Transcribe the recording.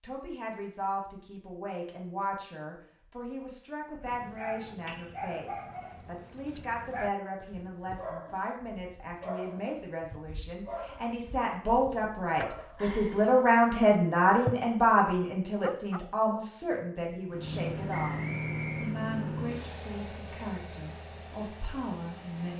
Toby had resolved to keep awake and watch her, for he was struck with admiration at her face. But sleep got the better of him in less than 5 minutes after he had made the resolution, and he sat bolt upright, with his little round head nodding and bobbing until it seemed almost certain that he would shake it off. A man of great force of character, of power in many